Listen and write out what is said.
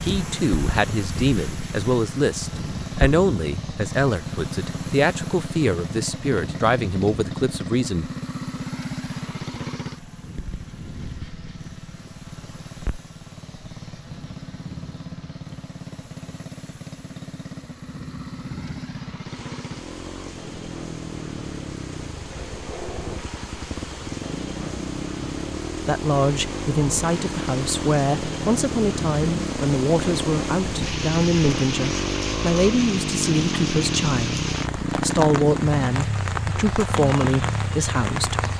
He too had his demon as well as Liszt, and only, as Ehlert puts it, theatrical fear of this spirit driving him over the cliffs of reason. That lodge within sight of the house where, once upon a time, when the waters were out down in Lincolnshire, my lady used to see the trooper's child, a stalwart man, the trooper formerly is housed.